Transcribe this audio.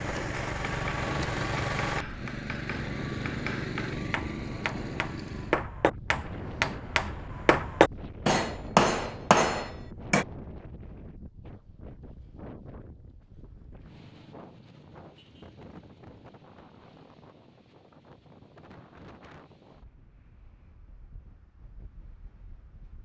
(no speech)